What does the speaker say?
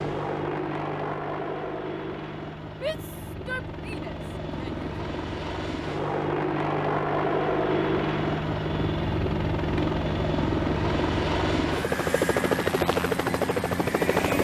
Mr. Penis!